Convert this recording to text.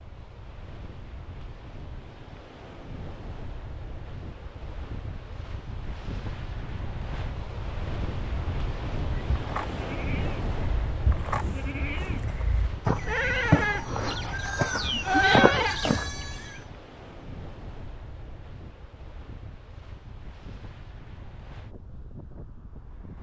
(no speech)